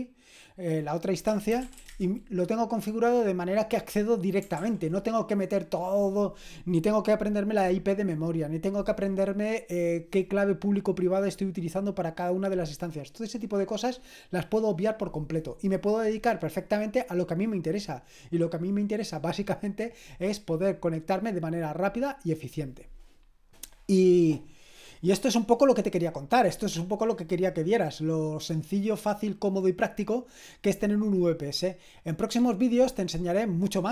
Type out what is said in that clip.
la otra instancia, y lo tengo configurado de manera que accedo directamente. No tengo que meter todo, ni tengo que aprenderme la IP de memoria, ni tengo que aprenderme qué clave público-privada estoy utilizando para cada una de las instancias. Todo ese tipo de cosas las puedo obviar por completo y me puedo dedicar perfectamente a lo que a mí me interesa. Y lo que a mí me interesa básicamente es poder conectarme de manera rápida y eficiente. Y esto es un poco lo que te quería contar, esto es un poco lo que quería que vieras, lo sencillo, fácil, cómodo y práctico que es tener un VPS. En próximos vídeos te enseñaré mucho más.